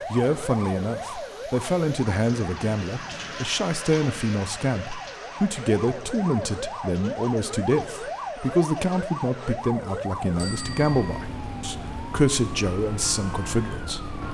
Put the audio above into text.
Here, funnily enough, they fell into the hands of a gambler, a shyster and a female scamp, who together tormented them almost to death, because the Count would not pick them out lucky numbers to gamble by. Cursed Joe and some confederates.